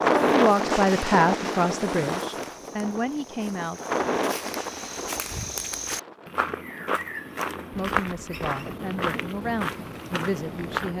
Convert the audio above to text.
He walked by the path across the bridge, and when he came out, smoking a cigar and looking around him, the visit which he had